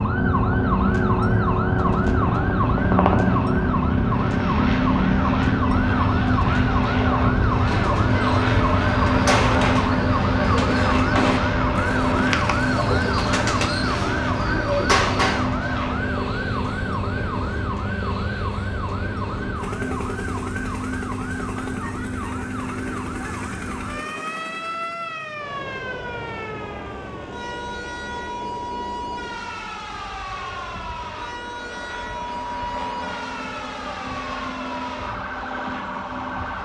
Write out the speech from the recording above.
(no speech)